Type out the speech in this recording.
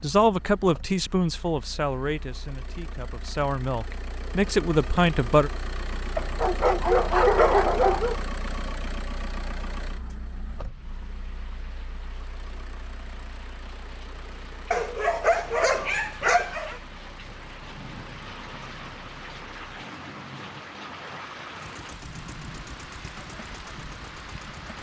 Dissolve a couple of teaspoons full of saleratus in a teacup of sour milk. Mix it with a pint of butter.